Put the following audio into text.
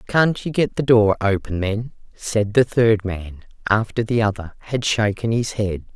"Can't you get the door open then?" said the third man, after the other had shaken his head.